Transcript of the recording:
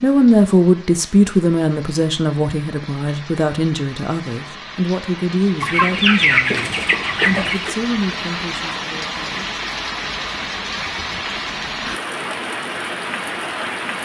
No one therefore would dispute with a man the possession of what he had acquired without injury to others, and what he could use without injury, and it would so remove temptations.